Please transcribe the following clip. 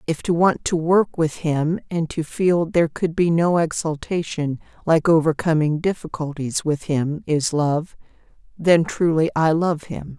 if to want to work with him and to feel there could be no exaltation like overcoming difficulties with him is love, then truly I love him.